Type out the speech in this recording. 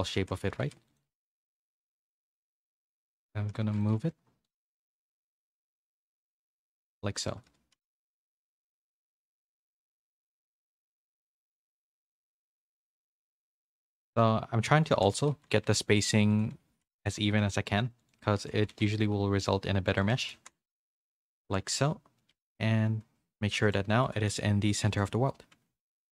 shape of it, right? I'm gonna move it like so. So I'm trying to also get the spacing as even as I can, because it usually will result in a better mesh, like so. And make sure that now it is in the center of the world.